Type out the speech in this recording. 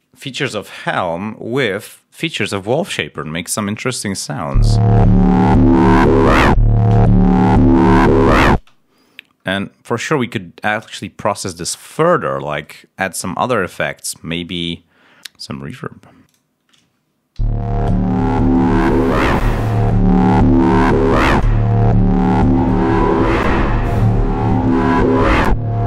features of Helm with features of Wolfshaper and make some interesting sounds. And for sure we could actually process this further, like add some other effects, maybe some reverb.